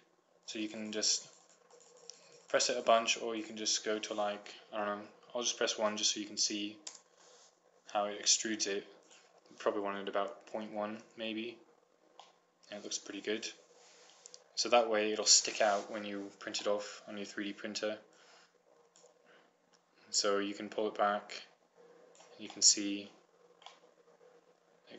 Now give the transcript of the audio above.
So you can just press it a bunch, or you can just go to like, I don't know, I'll just press 1 just so you can see how it extrudes it. Probably wanted about 0.1 maybe. Yeah, it looks pretty good. So that way it'll stick out when you print it off on your 3D printer. So you can pull it back, and you can see it